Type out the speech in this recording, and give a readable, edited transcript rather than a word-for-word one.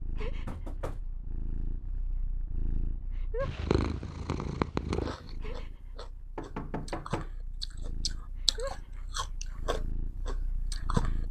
(no speech)